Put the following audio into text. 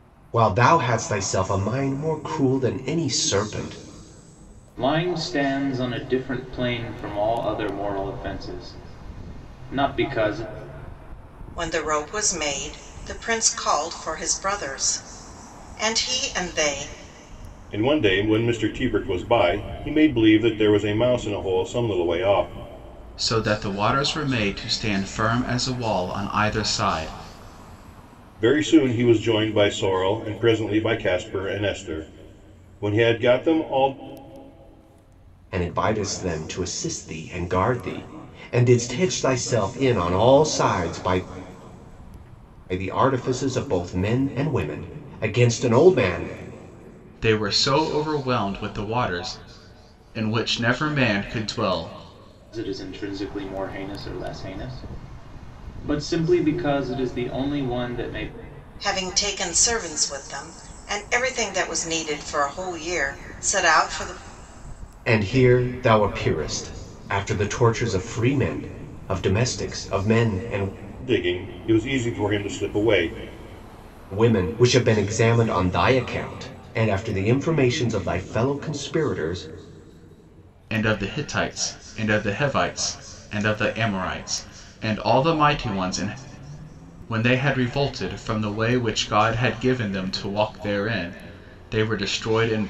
while thou hast thyself a mind more cruel than any serpent. Lying stands on a different plane from all other moral offenses. Not because... When the robe was made, the prince called for his brothers, and he and they... And one day, when Mr. Tebrick was by, he made believe that there was a mouse in a hole some little way off. So that the waters were made to stand firm as a wall on either side. Very soon he was joined by Sorrel, and presently by Casper and Esther. When he had got them all... And invitedst them to assist thee and guard thee, and didst hedge thyself in on all sides by the artifices of both men and women, against an old man. They were so overwhelmed with the waters, in which never man could dwell. It is intrinsically more heinous or less heinous, but simply because it is the only one that may... Having taken servants with them, and everything that was needed for a whole year, set out for the... And here thou appearest, after the tortures of free men, of domestics, of men, and... Digging, it was easy for him to slip away. Women, which have been examined on thy account, and after the informations of thy fellow conspirators, and of the Hittites, and of the Hivites, and of the Amorites, and all the mighty ones, when they had revolted from the way which God had given them to walk therein, they were destroyed in